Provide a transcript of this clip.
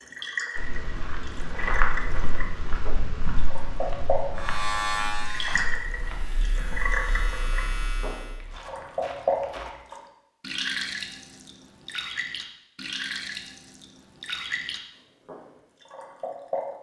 (no speech)